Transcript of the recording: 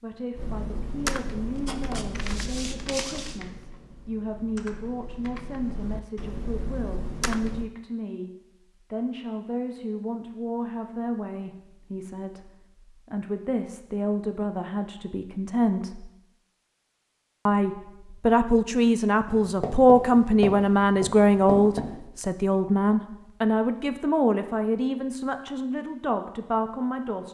But if by the peal of the new bell on the day before Christmas you have neither brought nor sent a message of goodwill from the Duke to me, then shall those who want war have their way, he said, and with this the elder brother had to be content. Aye, but apple trees and apples are poor company when a man is growing old, said the old man, and I would give them all if I had even so much as a little dog to bark on my doorstep.